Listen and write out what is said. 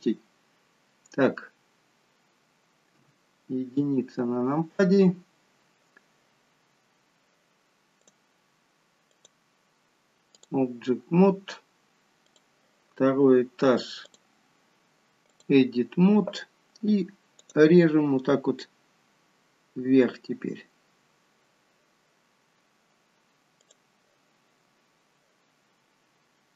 Так, единица на нампаде. Object Mode. Второй этаж. Edit Mode. И режем вот так вот вверх теперь.